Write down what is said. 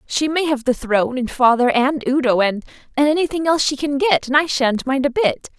She may have the throne and father and Udo and anything else she can get, and I shan't mind a bit.